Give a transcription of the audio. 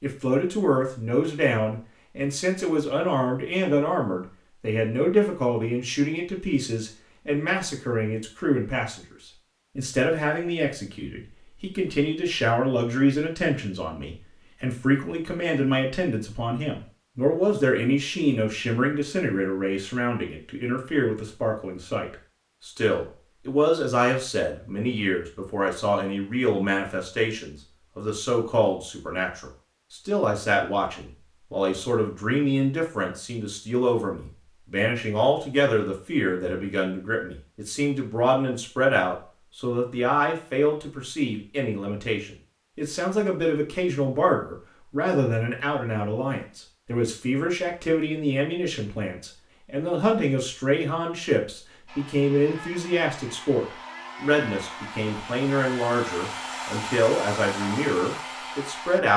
It floated to Earth, nose down, and since it was unarmed and unarmored, they had no difficulty in shooting it to pieces and massacring its crew and passengers. Instead of having me executed, he continued to shower luxuries and attentions on me, and frequently commanded my attendance upon him. Nor was there any sheen of shimmering disintegrator rays surrounding it to interfere with the sparkling sight. Still, it was, as I have said, many years before I saw any real manifestations of the so-called supernatural. Still I sat watching, while a sort of dreamy indifference seemed to steal over me, banishing altogether the fear that had begun to grip me. It seemed to broaden and spread out, so that the eye failed to perceive any limitation. It sounds like a bit of occasional barter, rather than an out-and-out alliance. There was feverish activity in the ammunition plants, and the hunting of stray Han ships became an enthusiastic sport. Redness became plainer and larger, until, as I drew nearer, it spread out